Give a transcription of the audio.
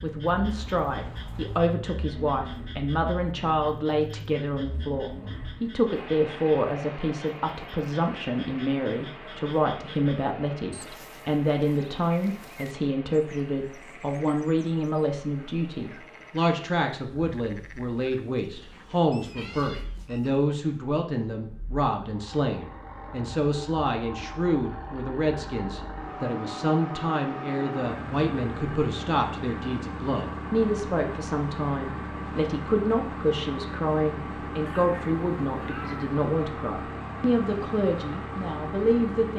With one stride, he overtook his wife, and mother and child lay together on the floor. He took it therefore as a piece of utter presumption in Mary to write to him about Letty, and that in the tone, as he interpreted it, of one reading him a lesson of duty. Large tracts of woodland were laid waste, homes were burnt, and those who dwelt in them robbed and slain. And so sly and shrewd were the redskins, that it was some time ere the white men could put a stop to their deeds of blood. Neither spoke for some time. Letty could not because she was crying, and Godfrey would not because he did not want to cry. Many of the clergy now believed that